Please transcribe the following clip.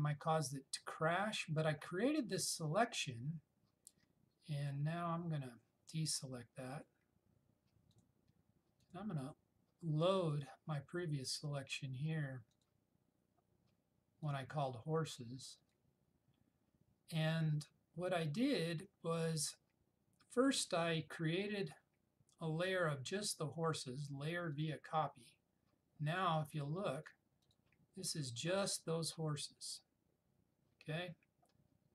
might cause it to crash, but I created this selection, and now I'm going to deselect that. I'm going to load my previous selection here when I called horses. And what I did was, first I created a layer of just the horses, layer via copy. Now if you look, this is just those horses. Okay,